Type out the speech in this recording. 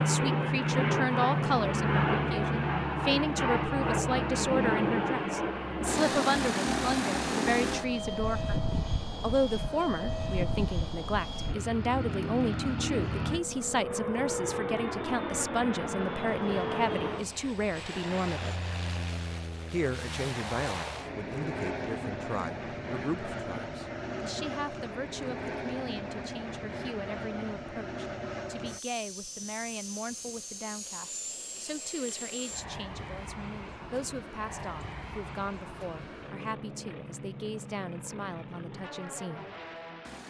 Sweet creature turned all colors in her confusion, feigning to reprove a slight disorder in her dress. A slip of underwood clung there, for the very trees adore her. Although the former, we are thinking of neglect, is undoubtedly only too true, the case he cites of nurses forgetting to count the sponges in the peritoneal cavity is too rare to be normative. Here, a change in dialect would indicate a different tribe, or group of tribes. She hath the virtue of the chameleon to change her hue at every new approach, to be gay with the merry and mournful with the downcast. So too is her age changeable as her mood. Those who have passed on, who have gone before, are happy too, as they gaze down and smile upon the touching scene.